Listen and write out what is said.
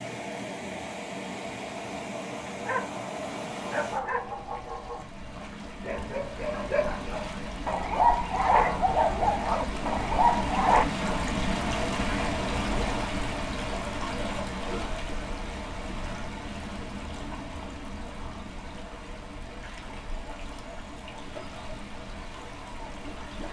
(no speech)